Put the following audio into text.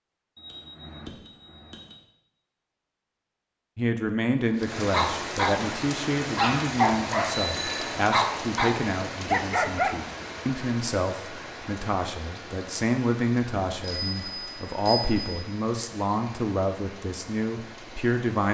He had remained in the caleche, but at Mitishi the wounded man himself asked to be taken out and given some tea. Saying to himself Natásha, that same living Natásha whom of all people he most longed to love with this new, pure divine